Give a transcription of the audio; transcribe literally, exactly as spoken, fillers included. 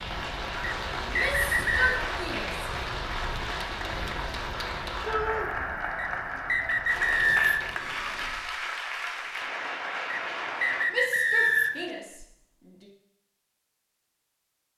Mister Penis.